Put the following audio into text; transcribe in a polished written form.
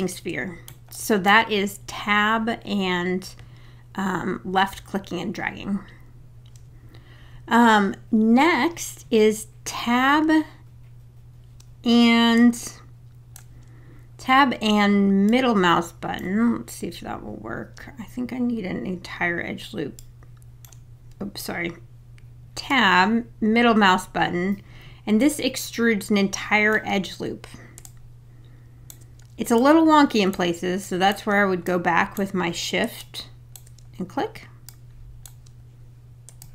sphere. So that is tab and left clicking and dragging. Next is tab and middle mouse button. Let's see if that will work. I think I need an entire edge loop. Oops, sorry. Tab, middle mouse button, and this extrudes an entire edge loop. It's a little wonky in places, so that's where I would go back with my shift and click.